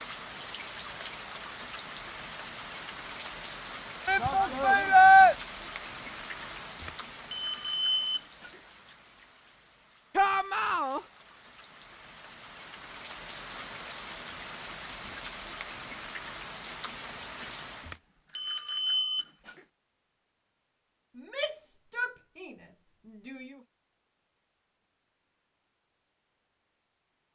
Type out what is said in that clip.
Do you